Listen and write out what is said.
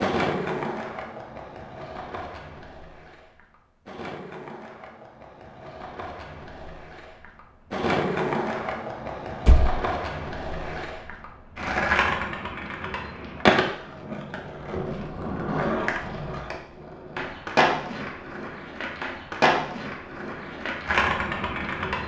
(no speech)